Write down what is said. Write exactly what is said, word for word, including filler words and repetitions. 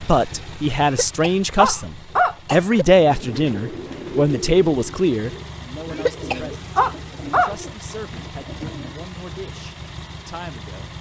But he had a strange custom. Every day after dinner, when the table was clear and no one else was present, the trusty servant had to bring one more dish. Time ago,